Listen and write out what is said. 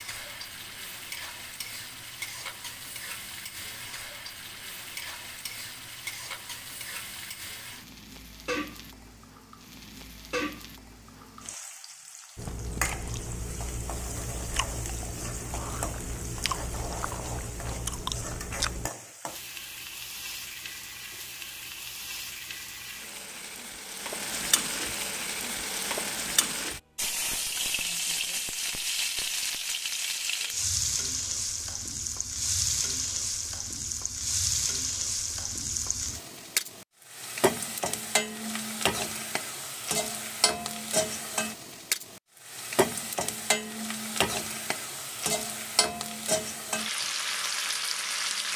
(no speech)